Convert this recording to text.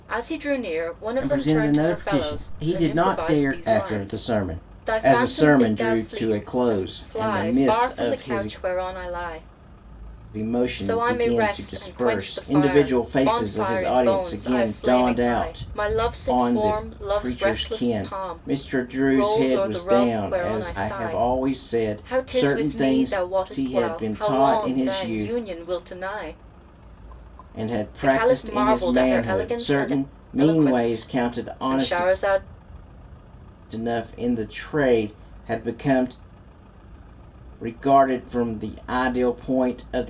As he drew near, one of them turned to her fellows. He did not dare after the sermon. As the sermon drew to a close, and the mist of his emotion began to disperse, individual faces of his audience again dawned out on the preacher's ken. Mr. Drew's head was down, as I have always said. Certain things he had been taught in his youth and had practiced in his manhood, certain mean ways counted honest enough in the trade, had become regarded from the ideal point of